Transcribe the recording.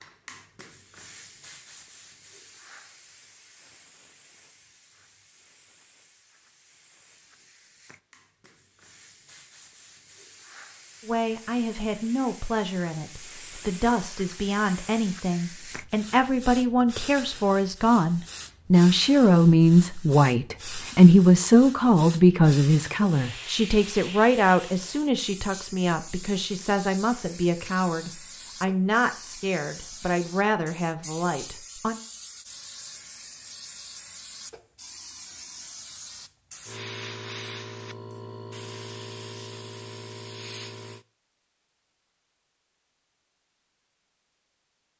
Why, I have had no pleasure in it. The dust is beyond anything, and everybody one cares for is gone. Now Shiro means white, and he was so called because of his color. She takes it right out as soon as she tucks me up because she says I mustn't be a coward. I'm not scared, but I'd rather have the light.